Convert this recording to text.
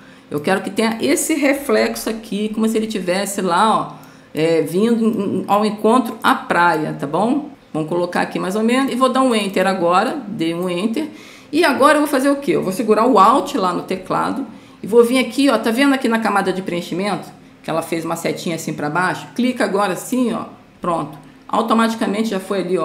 Eu quero que tenha esse reflexo aqui, como se ele tivesse lá, ó, vindo ao encontro à praia, tá bom? Vamos colocar aqui mais ou menos, e vou dar um Enter agora, dei um Enter, e agora eu vou fazer o quê? Eu vou segurar o Alt lá no teclado, e vou vir aqui, ó, tá vendo aqui na camada de preenchimento, que ela fez uma setinha assim para baixo? Clica agora assim, ó, pronto, automaticamente já foi ali, ó,